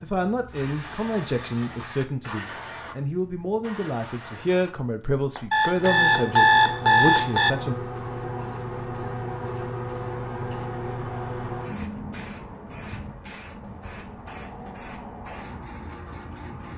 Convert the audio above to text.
If I am not in, Comrade Jackson is certain to be, and he will be more than delighted to hear Comrade Prebble speak further on the subject on which he has such an...